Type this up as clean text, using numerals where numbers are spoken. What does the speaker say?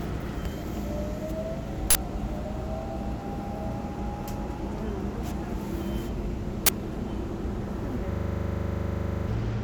(no speech)